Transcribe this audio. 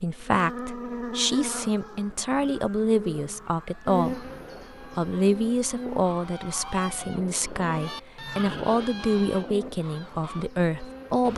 In fact, she seemed entirely oblivious of it all, oblivious of all that was passing in the sky and of all the dewy awakening of the earth. All